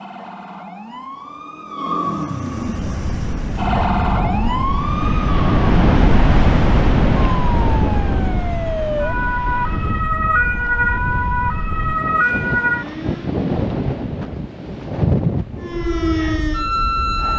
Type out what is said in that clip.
(no speech)